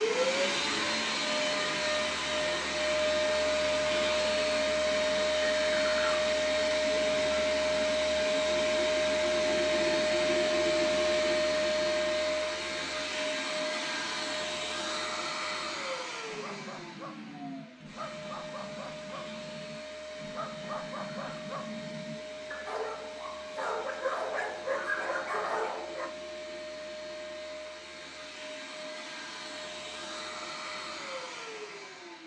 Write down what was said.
(no speech)